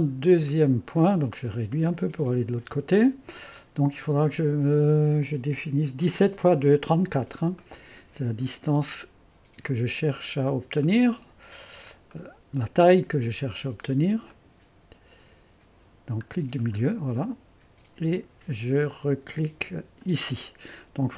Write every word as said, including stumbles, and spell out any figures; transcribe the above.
Deuxième point, donc je réduis un peu pour aller de l'autre côté. Donc il faudra que je, euh, je définisse dix-sept fois deux, trente-quatre. Hein. C'est la distance que je cherche à obtenir, euh, la taille que je cherche à obtenir. Donc clic du milieu, voilà. Et je reclique ici. Donc